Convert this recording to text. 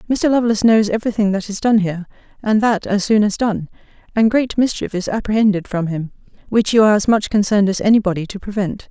Mr. Lovelace knows everything that is done here, and that as soon as done, and great mischief is apprehended from him, which you are as much concerned as anybody to prevent.